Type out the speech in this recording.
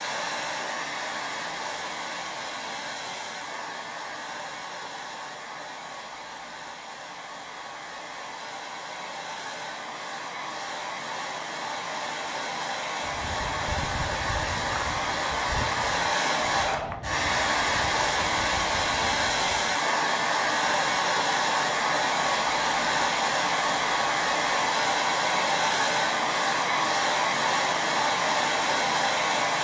(no speech)